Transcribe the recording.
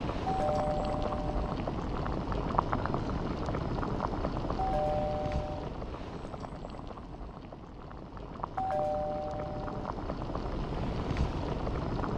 (no speech)